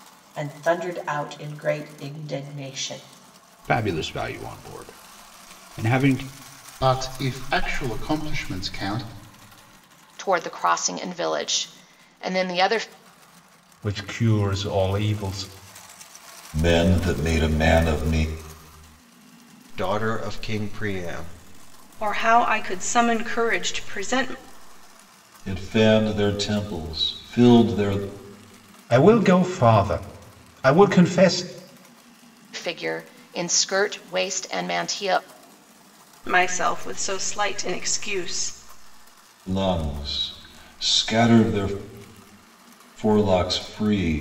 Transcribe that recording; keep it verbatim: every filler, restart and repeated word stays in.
and thundered out in great indignation. Fabulous value on board. And having... But if actual accomplishments count... Toward the crossing and village, and then the other... Which cures all evils. Men that made a man of me. Daughter of King Priam. Or how I could summon courage to present... It fanned their temples, filled their... I will go farther. I will confess... Figure in skirt, waist, and mantilla. Myself with so slight an excuse. Lungs, scattered their forelocks free.